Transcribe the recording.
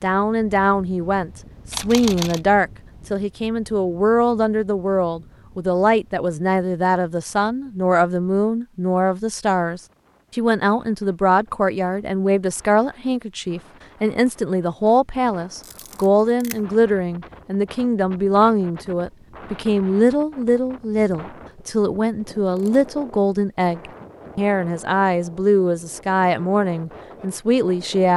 Down and down he went, swinging in the dark, till he came into a world under the world, with a light that was neither that of the sun, nor of the moon, nor of the stars. She went out into the broad courtyard and waved a scarlet handkerchief, and instantly the whole palace, golden and glittering, and the kingdom belonging to it, became little, till it went into a little golden egg. Hair and his eyes blue as the sky at morning, and sweetly she asked,